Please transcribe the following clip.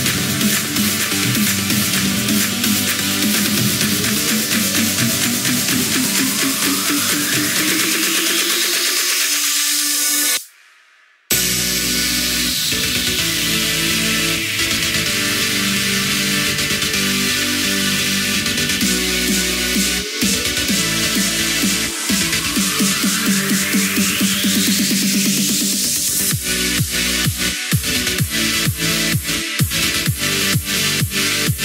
(no speech)